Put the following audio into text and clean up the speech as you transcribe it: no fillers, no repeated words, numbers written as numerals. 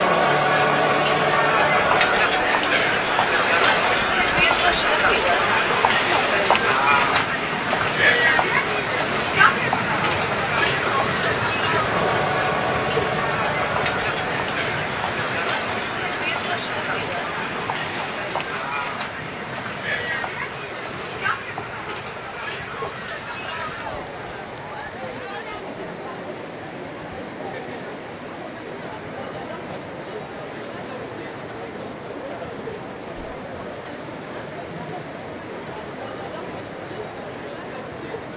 (no speech)